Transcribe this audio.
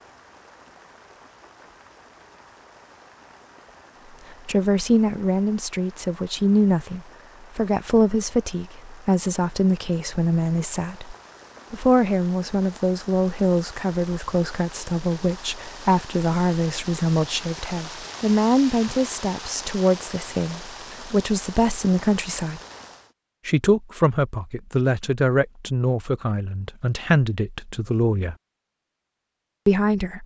traversing at random streets of which he knew nothing, forgetful of his fatigue, as is often the case when a man is sad. Before him was one of those low hills covered with close-cut stubble which, after the harvest, resembled shaved heads. The man bent his steps towards this inn, which was the best in the countryside. She took from her pocket the letter direct to Norfolk Island and handed it to the lawyer. Behind her,